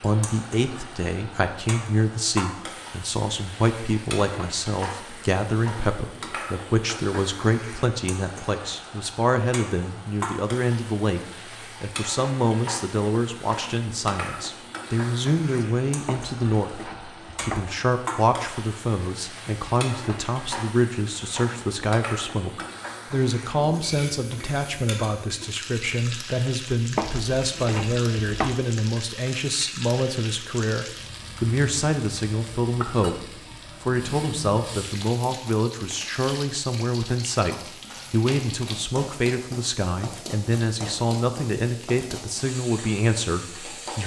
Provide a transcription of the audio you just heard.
On the 8th day, I came near the sea, and saw some white people like myself gathering pepper, of which there was great plenty in that place. I was far ahead of them, near the other end of the lake, and for some moments the Delawares watched in silence. They resumed their way into the north, keeping sharp watch for their foes, and climbing to the tops of the ridges to search the sky for smoke. There is a calm sense of detachment about this description that has been possessed by the narrator even in the most anxious moments of his career. The mere sight of the signal filled him with hope, for he told himself that the Mohawk village was surely somewhere within sight. He waited until the smoke faded from the sky, and then as he saw nothing to indicate that the signal would be answered, he